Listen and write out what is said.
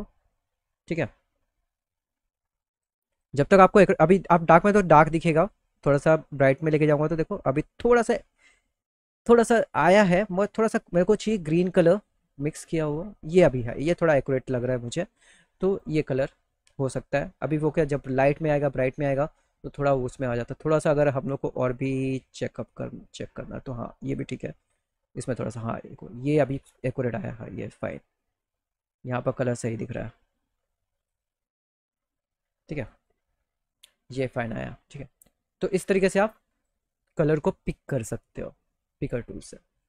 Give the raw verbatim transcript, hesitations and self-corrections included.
ठीक है। जब तक आपको एक, अभी आप डार्क में तो डार्क दिखेगा, थोड़ा सा ब्राइट में लेके जाऊंगा तो देखो अभी थोड़ा सा थोड़ा सा आया है, मैं थोड़ा सा मेरे को चाहिए ग्रीन कलर मिक्स किया हुआ, ये अभी है, ये थोड़ा एक्यूरेट लग रहा है मुझे, तो ये कलर हो सकता है। अभी वो क्या जब लाइट में आएगा ब्राइट में आएगा तो थोड़ा उसमें आ जाता है। थोड़ा सा अगर हम लोग को और भी चेकअप कर चेक करना तो हाँ ये भी ठीक है, इसमें थोड़ा सा हाँ ये अभी एक्यूरेट आया, हाँ ये फाइन, यहाँ पर कलर सही दिख रहा है, ठीक है, ये फाइन आया, ठीक है। तो इस तरीके से आप कलर को पिक कर सकते हो पिकर टूल से।